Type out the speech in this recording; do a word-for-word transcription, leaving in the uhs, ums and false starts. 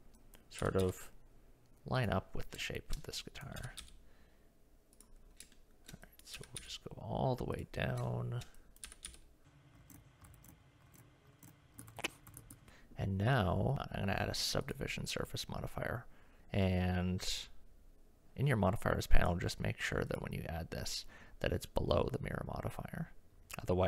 sort of line up with the shape of this guitar. All right, so we'll just go all the way down. And now I'm going to add a subdivision surface modifier. And in your modifiers panel, just make sure that when you add this, that it's below the mirror modifier. Otherwise,